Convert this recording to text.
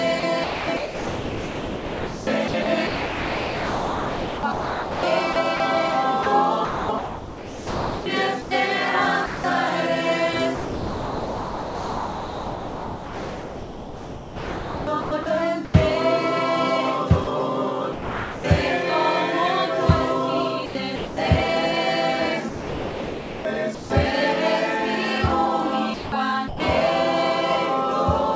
(no speech)